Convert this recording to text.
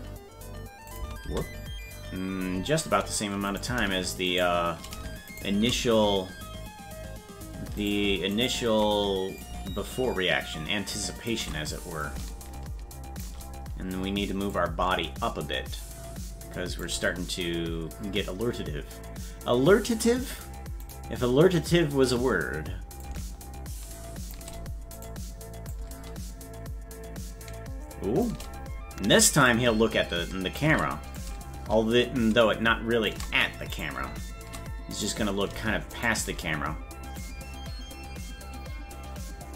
Whoop. Just about the same amount of time as the initial before reaction, anticipation as it were. And then we need to move our body up a bit because we're starting to get alertative. Alertative? If alertative was a word. Ooh. And this time he'll look at the camera. Although it not really at the camera. He's just gonna look kind of past the camera.